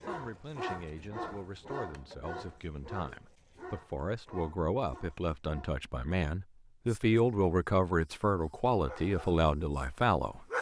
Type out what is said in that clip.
Some replenishing agents will restore themselves if given time. The forest will grow up if left untouched by man. The field will recover its fertile quality if allowed to lie fallow.